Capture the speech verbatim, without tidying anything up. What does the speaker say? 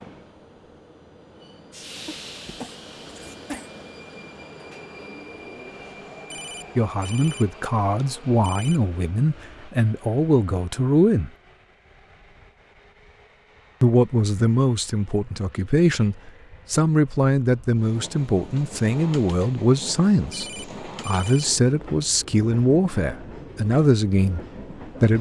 Your husband with cards, wine, or women, and all will go to ruin. To what was the most important occupation, some replied that the most important thing in the world was science. Others said it was skill in warfare, and others again